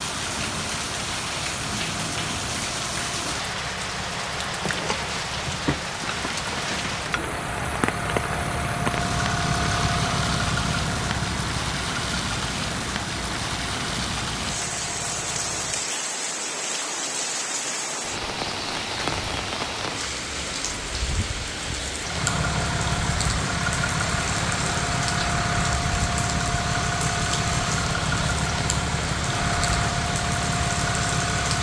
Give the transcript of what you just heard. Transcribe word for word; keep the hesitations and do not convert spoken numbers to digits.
(no speech)